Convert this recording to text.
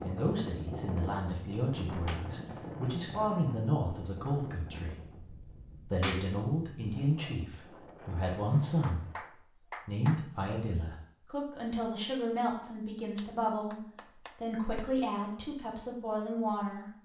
In those days, in the land of the Ojibways, which is far in the north of the Cold Country, there lived an old Indian chief who had one son named Iadilla. Cook until the sugar melts and begins to bubble. Then quickly add 2 cups of boiling water.